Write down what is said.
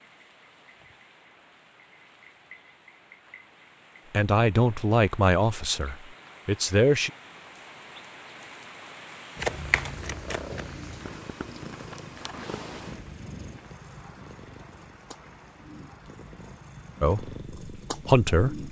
And I don't like my officer. It's there she... Oh. Hunter?